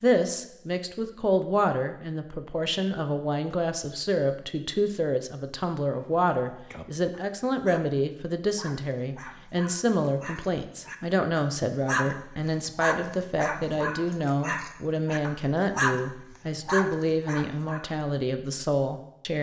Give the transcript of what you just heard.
This, mixed with cold water in the proportion of a wineglass of syrup to 2/3 of a tumbler of water, is an excellent remedy for the dysentery and similar complaints. "I don't know," said Robert, "and in spite of the fact that I do know what a man cannot do, I still believe in the immortality of the soul."